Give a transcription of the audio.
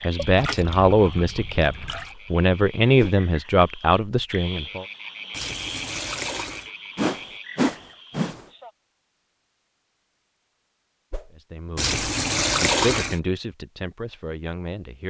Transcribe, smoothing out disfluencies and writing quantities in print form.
as bats in hollow of mystic cap, whenever any of them has dropped out of the string and fall. As they move, it's bigger conducive to temperance for a young man to hear